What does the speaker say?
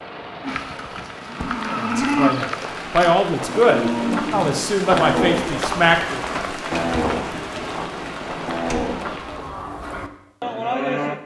By all that's good, I'll as soon let my face be smacked with.